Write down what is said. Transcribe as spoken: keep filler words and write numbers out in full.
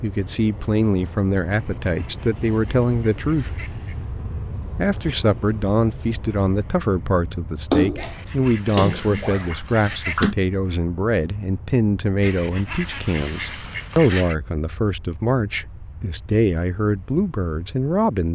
You could see plainly from their appetites that they were telling the truth. After supper, Don feasted on the tougher parts of the steak, and we donks were fed the scraps of potatoes and bread and tinned tomato and peach cans. No lark on the first of March. This day I heard bluebirds and robins